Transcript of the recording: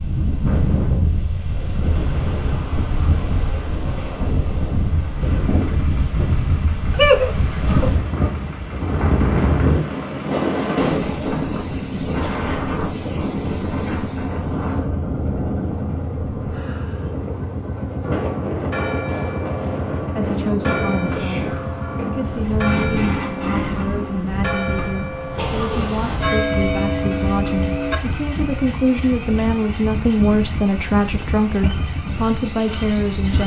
As he chose to call himself, he could see no moving off the roads and imagined figure. But as he walked briskly back to his lodgings, he came to the conclusion that the man was nothing worse than a tragic drunkard, haunted by terrors and